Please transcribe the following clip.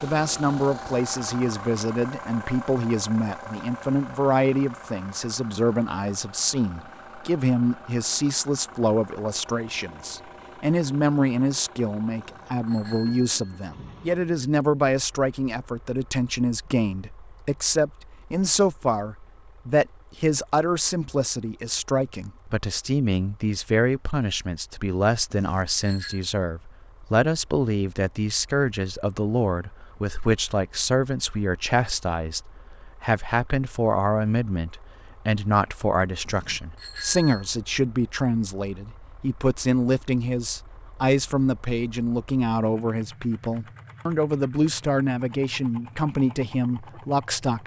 The vast number of places he has visited and people he has met, the infinite variety of things his observant eyes have seen, give him his ceaseless flow of illustrations, and his memory and his skill make admirable use of them. Yet it is never by a striking effort that attention is gained, except in so far that his utter simplicity is striking. But esteeming these very punishments to be less than our sins deserve, let us believe that these scourges of the Lord, with which like servants we are chastised, have happened for our amendment, and not for our destruction. Singers, it should be translated, he puts in, lifting his eyes from the page and looking out over his people. Turned over the Blue Star Navigation Company to him, lock, stock,